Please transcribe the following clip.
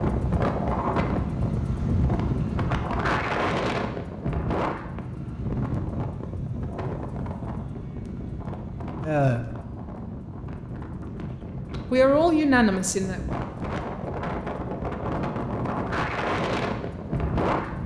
We are all unanimous in that.